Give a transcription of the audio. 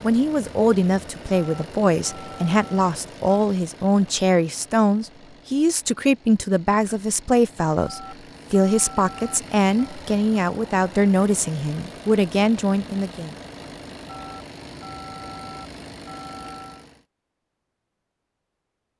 When he was old enough to play with the boys and had lost all his own cherry stones, he used to creep into the bags of his playfellows, fill his pockets, and, getting out without their noticing him, would again join in the game.